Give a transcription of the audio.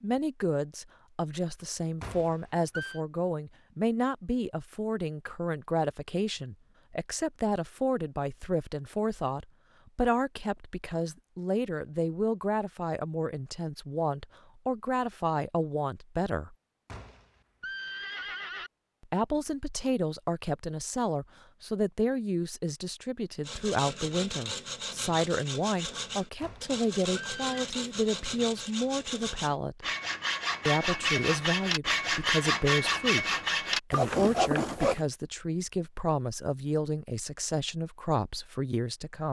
Many goods of just the same form as the foregoing may not be affording current gratification, except that afforded by thrift and forethought, but are kept because later they will gratify a more intense want or gratify a want better. Apples and potatoes are kept in a cellar so that their use is distributed throughout the winter. Cider and wine are kept till they get a quality that appeals more to the palate. The apple tree is valued because it bears fruit, and the orchard because the trees give promise of yielding a succession of crops for years to come.